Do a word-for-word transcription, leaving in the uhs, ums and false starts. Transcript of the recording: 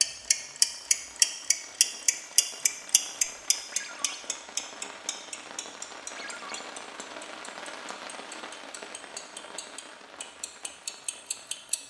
(no speech)